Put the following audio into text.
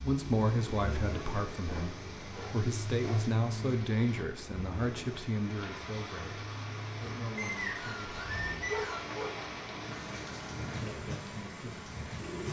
Once more his wife had to part from him, for his state was now so dangerous and the hardships he endured so great that no one would pity his pain, except death from the quick.